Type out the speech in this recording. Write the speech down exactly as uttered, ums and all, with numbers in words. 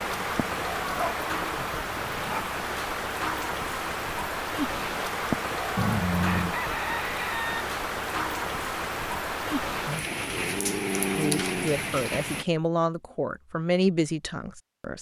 He had heard as he came along the court from many busy tongues.